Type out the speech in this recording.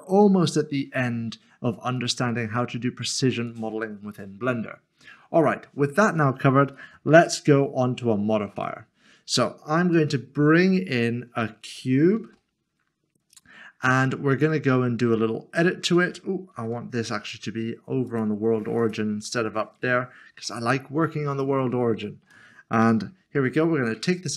almost at the end of understanding how to do precision modeling within Blender. All right, with that now covered, let's go on to a modifier. So I'm going to bring in a cube, and we're going to go and do a little edit to it. Ooh, I want this actually to be over on the world origin instead of up there, because I like working on the world origin. And here we go. We're going to take this